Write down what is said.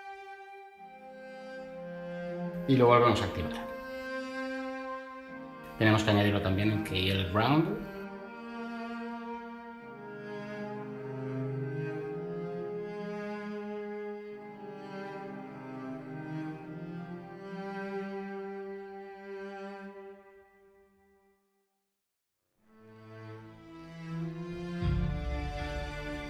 Y lo volvemos a activar. Tenemos que añadirlo también en KL Ground.